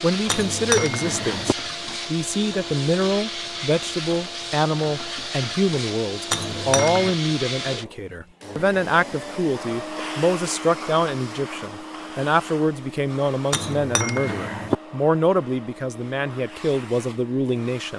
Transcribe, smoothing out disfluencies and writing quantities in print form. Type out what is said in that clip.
When we consider existence, we see that the mineral, vegetable, animal, and human worlds are all in need of an educator. To prevent an act of cruelty, Moses struck down an Egyptian, and afterwards became known amongst men as a murderer, more notably because the man he had killed was of the ruling nation.